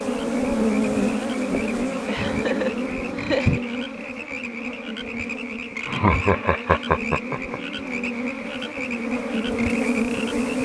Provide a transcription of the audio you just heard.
(no speech)